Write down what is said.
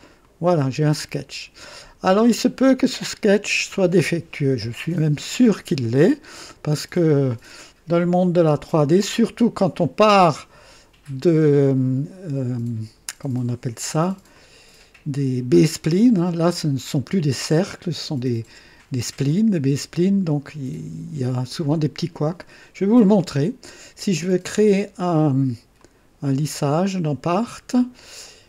Voilà, j'ai un sketch. Alors il se peut que ce sketch soit défectueux, je suis même sûr qu'il l'est, parce que dans le monde de la 3D, surtout quand on part de, comment on appelle ça, des B-splines, hein, là ce ne sont plus des cercles, ce sont des splines, des B-splines, donc il y a souvent des petits couacs. Je vais vous le montrer. Si je veux créer un lissage dans Part,